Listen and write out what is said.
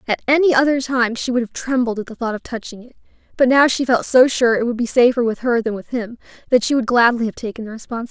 At any other time, she would have trembled at the thought of touching it, but now she felt so sure it would be safer with her than with him that she would gladly have taken the responsibility.